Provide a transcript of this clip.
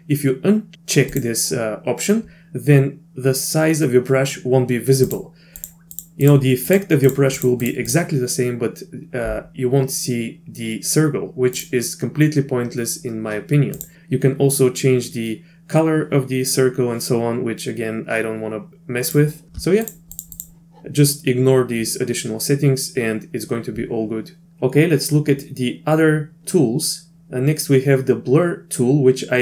If you uncheck this option, then the size of your brush won't be visible. You know, the effect of your brush will be exactly the same, but you won't see the circle, which is completely pointless in my opinion. You can also change the color of the circle and so on, which again, I don't want to mess with. So yeah, just ignore these additional settings and it's going to be all good. Okay, let's look at the other tools. Next we have the blur tool, which I